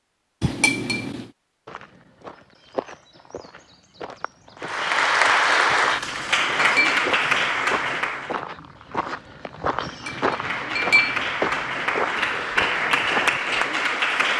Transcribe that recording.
(no speech)